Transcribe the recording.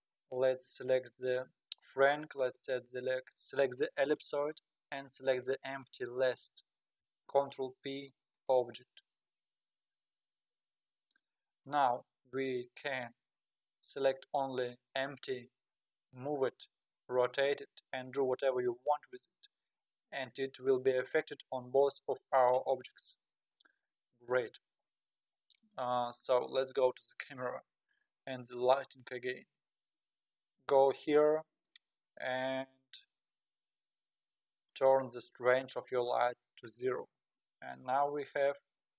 let's select the Frank, let's select the ellipsoid and select the empty list. Ctrl P object. Now we can select only empty, move it, rotate it, and do whatever you want with it, and it will be affected on both of our objects. Great. So let's go to the camera and the lighting again. Go here and turn the strength of your light to 0. And now we have